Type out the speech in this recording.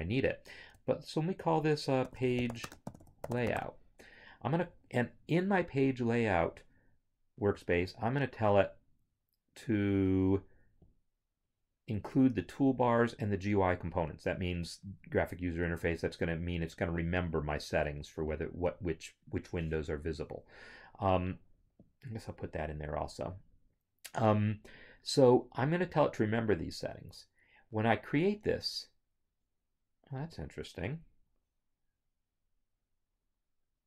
I need it. But so let me call this a page layout. And in my page layout workspace, I'm going to tell it to include the toolbars and the GUI components. That means graphic user interface. That's going to mean it's going to remember my settings for which windows are visible. I guess I'll put that in there also. So I'm going to tell it to remember these settings. When I create this, that's interesting.